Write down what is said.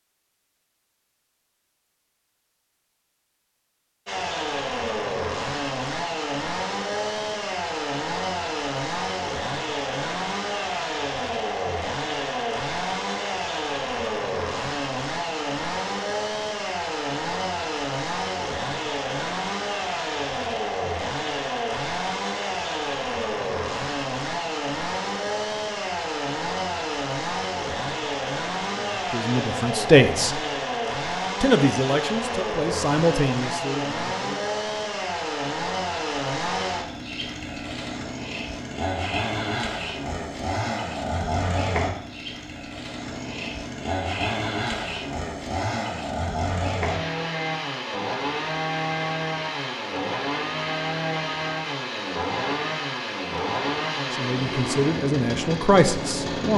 In the different states. 10 of these elections took place simultaneously. So may be considered as a national crisis.